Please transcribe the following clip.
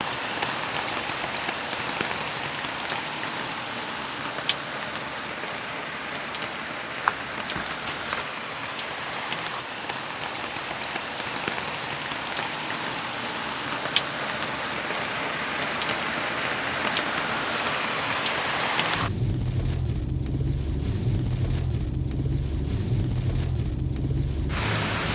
(no speech)